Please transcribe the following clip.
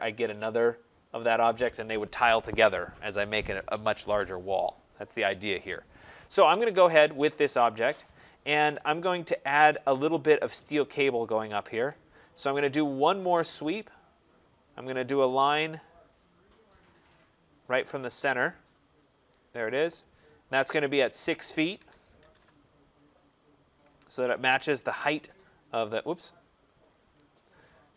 I get another of that object, and they would tile together as I make a much larger wall. That's the idea here. So I'm going to go ahead with this object, and I'm going to add a little bit of steel cable going up here. So I'm going to do one more sweep. I'm going to do a line right from the center. There it is. That's going to be at 6 feet so that it matches the height of the,